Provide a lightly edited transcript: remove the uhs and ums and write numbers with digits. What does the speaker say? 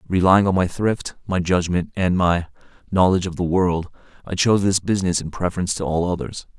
Relying on my thrift, my judgment, and my knowledge of the world, I chose this business in preference to all others.